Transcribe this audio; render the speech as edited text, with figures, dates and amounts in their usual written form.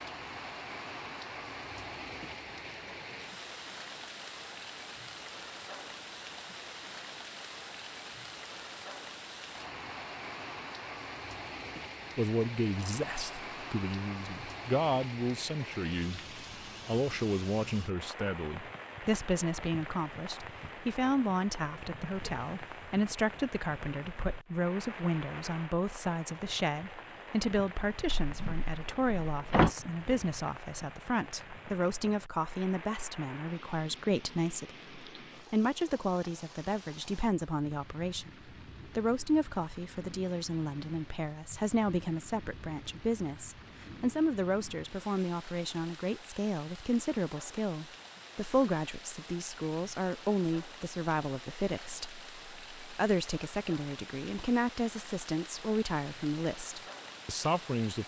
was what gave zest to the evening. God will censure you. Alosha was watching her steadily. This business being accomplished, he found Lon Taft at the hotel and instructed the carpenter to put rows of windows on both sides of the shed and to build partitions for an editorial office and a business office at the front. The roasting of coffee in the best manner requires great nicety, and much of the qualities of the beverage depends upon the operation. The roasting of coffee for the dealers in London and Paris has now become a separate branch of business, and some of the roasters perform the operation on a great scale with considerable skill. The full graduates of these schools are only the survival of the fittest. Others take a secondary degree and can act as assistants or retire from the list. The sufferings of